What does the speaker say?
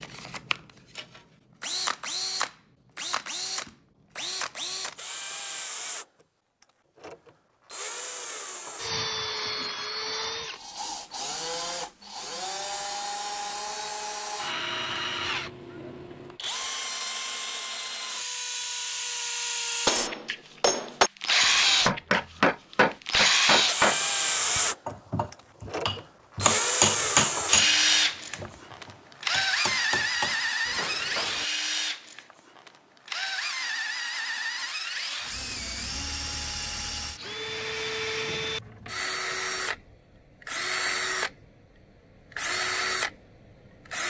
(no speech)